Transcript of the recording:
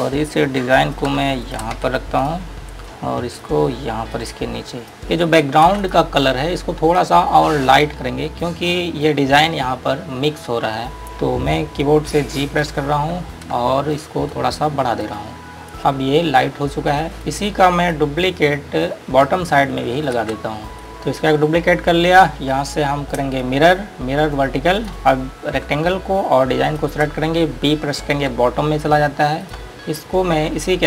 और इस डिज़ाइन को मैं यहाँ पर रखता हूँ और इसको यहाँ पर इसके नीचे। ये जो बैकग्राउंड का कलर है इसको थोड़ा सा और लाइट करेंगे क्योंकि ये डिज़ाइन यहाँ पर मिक्स हो रहा है। तो मैं कीबोर्ड से G प्रेस कर रहा हूँ और इसको थोड़ा सा बढ़ा दे रहा हूँ। अब ये लाइट हो चुका है। इसी का मैं डुप्लीकेट बॉटम साइड में भी लगा देता हूँ। तो इसका एक डुप्लीकेट कर लिया। यहाँ से हम करेंगे मिरर वर्टिकल। अब रेक्टेंगल को और डिज़ाइन को सिलेक्ट करेंगे, B प्रेस करेंगे, बॉटम में चला जाता है। इसको मैं इसी के